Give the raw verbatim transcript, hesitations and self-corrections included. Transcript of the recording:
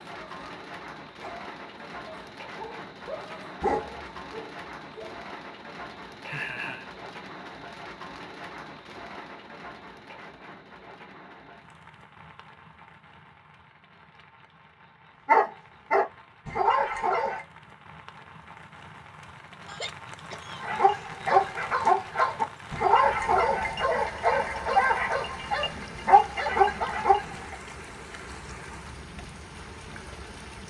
(no speech)